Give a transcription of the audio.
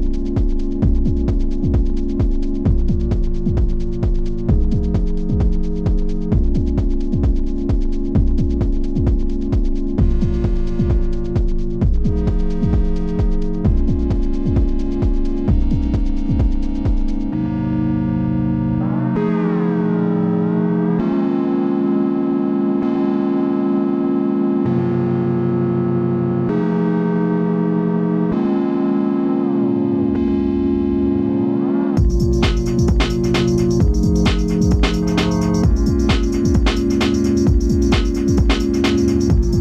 (no speech)